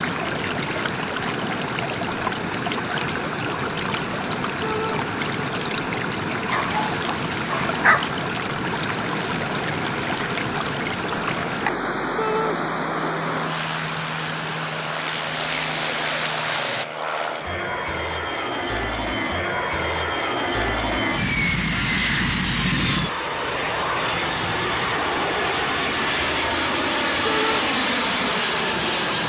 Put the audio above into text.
(no speech)